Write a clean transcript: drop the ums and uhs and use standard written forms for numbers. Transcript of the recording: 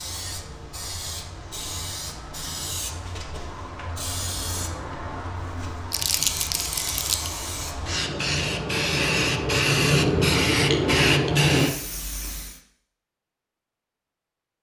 (no speech)